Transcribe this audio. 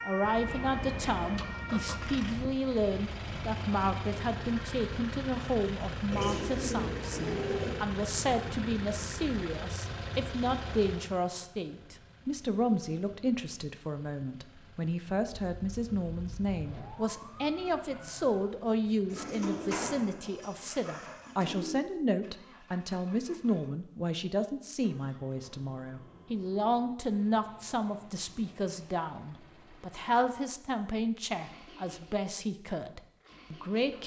Arriving at the town, he speedily learned that Margaret had been taken to the home of Martha Sampson and was said to be in a serious, if not dangerous, state. Mr. Romsey looked interested for a moment when he first heard Mrs. Norman's name. Was any of it sold or used in the vicinity of Sidham? I shall send a note and tell Mrs. Norman why she doesn't see my boys tomorrow. He longed to knock some of the speakers down, but held his temper in check as best he could. A great